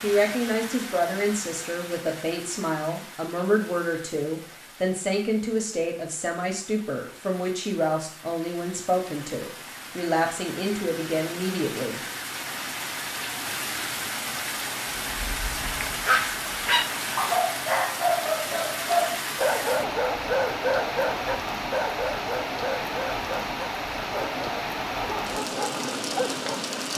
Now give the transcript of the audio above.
He recognized his brother and sister with a faint smile, a murmured word or two, then sank into a state of semi-stupor from which he roused only when spoken to, relapsing into it again immediately.